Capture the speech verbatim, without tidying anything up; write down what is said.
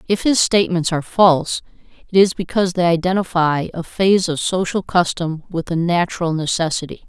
If his statements are false, it is because they identify a phase of social custom with a natural necessity.